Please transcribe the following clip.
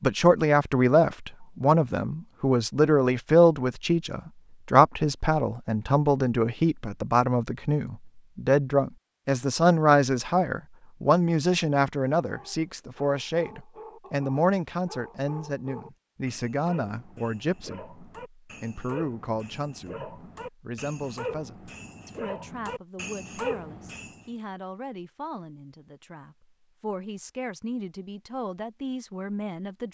But shortly after we left, one of them, who was literally filled with chicha, dropped his paddle and tumbled into a heap at the bottom of the canoe, dead drunk. As the sun rises higher, one musician after another seeks the forest shade, and the morning concert ends at noon. The cigana, or gypsy, in Peru called chansu, resembles a pheasant. For a trap of the wood perilous, he had already fallen into the trap, for he scarce needed to be told that these were men of the